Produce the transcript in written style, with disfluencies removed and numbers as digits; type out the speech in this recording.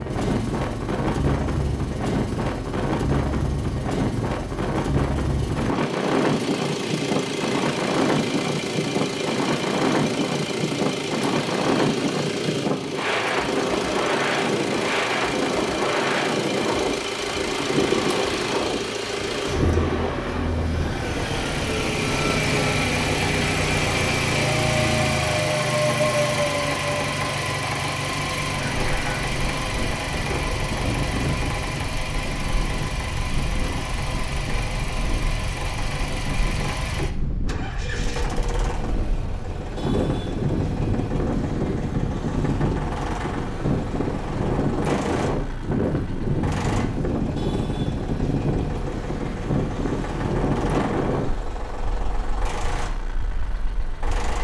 (no speech)